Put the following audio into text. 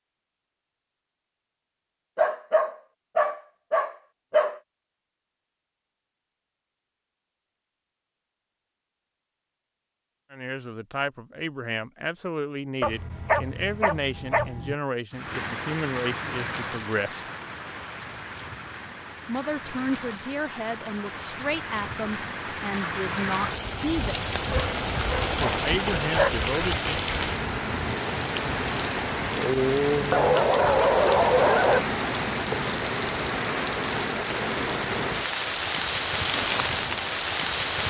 Pioneers of the type of Abraham absolutely needed in every nation and generation if the human race is to progress. Mother turned her deer head and looked straight at them and did not see them. If Abraham devoted